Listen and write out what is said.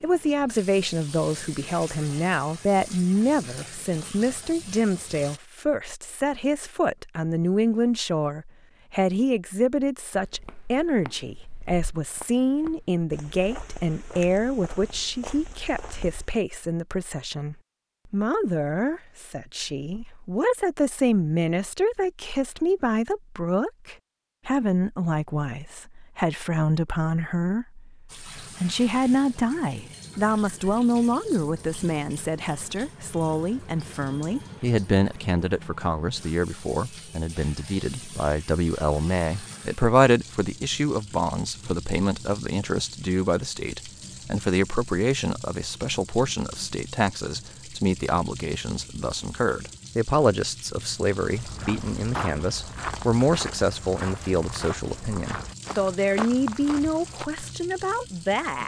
It was the observation of those who beheld him now that never since Mr. Dimmesdale first set his foot on the New England shore had he exhibited such energy as was seen in the gait and air with which he kept his pace in the procession. "Mother," said she, "was it the same minister that kissed me by the brook?" Heaven, likewise, had frowned upon her, and she had not died. "Thou must dwell no longer with this man," said Hester, slowly and firmly. He had been a candidate for Congress the year before, and had been defeated by W.L. May. It provided for the issue of bonds for the payment of the interest due by the state, and for the appropriation of a special portion of state taxes to meet the obligations thus incurred. The apologists of slavery, beaten in the canvass, were more successful in the field of social opinion. "Though there need be no question about that,"